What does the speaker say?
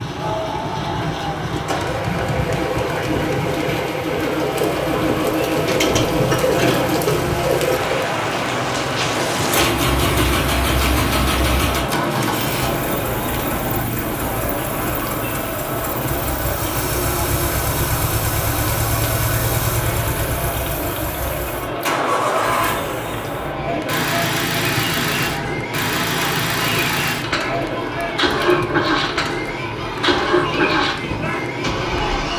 (no speech)